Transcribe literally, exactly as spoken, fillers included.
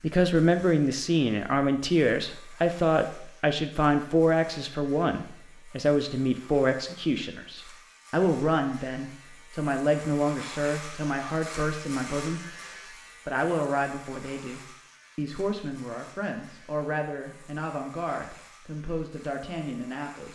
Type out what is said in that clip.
Because remembering the scene in Armentières, I thought I should find four axes for one, as I was to meet four executioners. I will run, then, till my legs no longer serve, till my heart bursts in my bosom, but I will arrive before they do. These horsemen were our friends, or rather an avant-garde, composed of D'Artagnan and Athos.